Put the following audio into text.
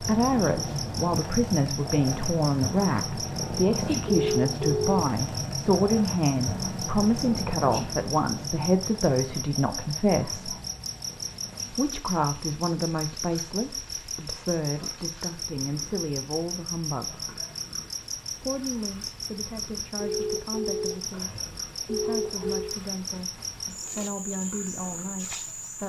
At Arras, while the prisoners were being torn on the rack, the executioner stood by, sword in hand, promising to cut off at once the heads of those who did not confess. Witchcraft is one of the most baseless, absurd, disgusting and silly of all the humbug. Accordingly, the detective charged with the conduct of the case, his heart was much resentful, and I'll be on duty all night, but